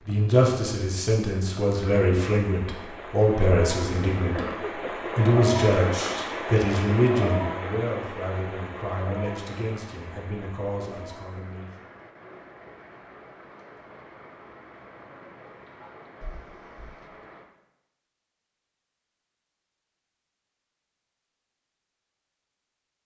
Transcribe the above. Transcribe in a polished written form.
The injustice of his sentence was very flagrant. All Paris was indignant. It was judged that his religion, or wealth rather than the crime alleged against him, had been the cause of his condemnation.